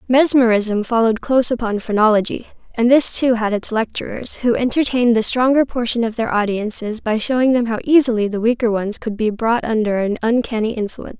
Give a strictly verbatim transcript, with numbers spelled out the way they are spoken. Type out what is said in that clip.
Mesmerism followed close upon phrenology, and this too had its lecturers, who entertained the stronger portion of their audiences by showing them how easily the weaker ones could be brought under an uncanny influence.